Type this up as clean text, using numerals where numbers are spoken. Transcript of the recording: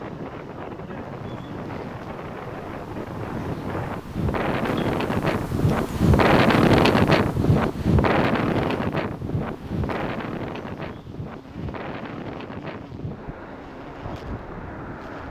(no speech)